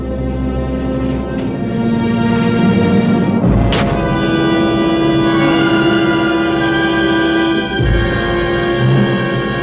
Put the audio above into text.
(no speech)